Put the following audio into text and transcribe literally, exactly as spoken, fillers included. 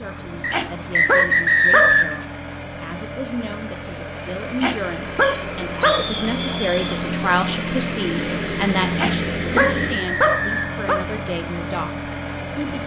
certain that he had been in great peril, as it was known that he was still in durance, and as it was necessary that the trial should proceed, and that he should still stand at least for another day in the dock. He